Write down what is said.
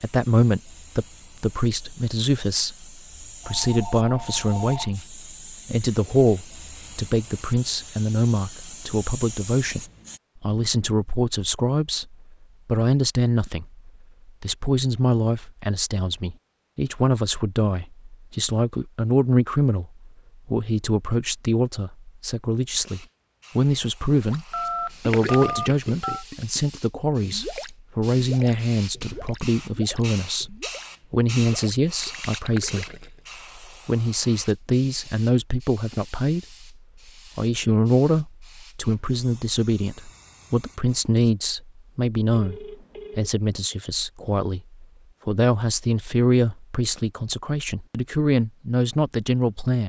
At that moment the priest Mentezufis, preceded by an officer in waiting, entered the hall to beg the prince and the nomarch to a public devotion. I listen to reports of scribes, but I understand nothing. This poisons my life and astounds me. Each one of us would die, just like an ordinary criminal, were he to approach the altar sacrilegiously. When this was proven, they were brought to judgment and sent to the quarries for raising their hands to the property of His Holiness. When he answers yes, I praise him. When he sees that these and those people have not paid, I issue an order to imprison the disobedient. What the prince needs may be known, answered Mentezufis quietly, for thou hast the inferior priestly consecration. The decurion knows not the general plan.